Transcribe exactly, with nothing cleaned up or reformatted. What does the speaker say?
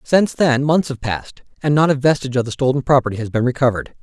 Since then, months have passed, and not a vestige of the stolen property has been recovered.